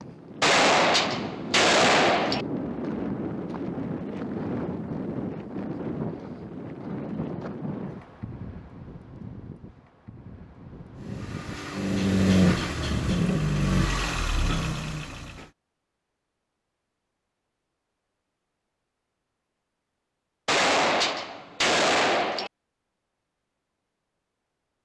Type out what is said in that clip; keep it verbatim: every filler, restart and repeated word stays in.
(no speech)